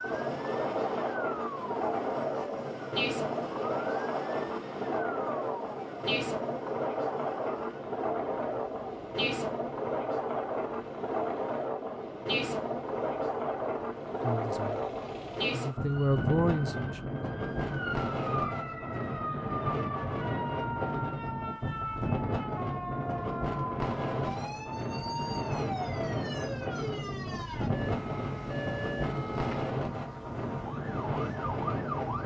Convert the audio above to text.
I think we're growing solution.